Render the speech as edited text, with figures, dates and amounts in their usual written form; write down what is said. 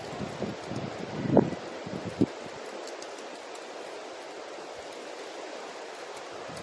(no speech)